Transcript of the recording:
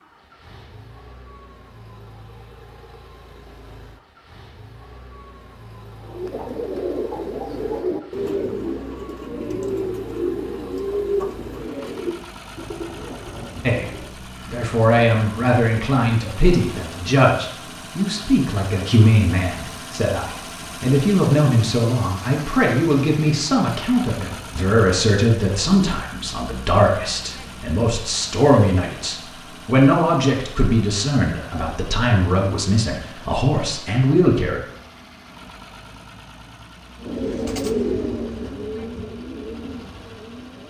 Therefore I am rather inclined to pity than to judge. You speak like a humane man, said I, and if you have known him so long, I pray you will give me some account of him. Durer asserted that sometimes on the darkest and most stormy nights, when no object could be discerned about the time Rugg was missing, a horse and wheel carriage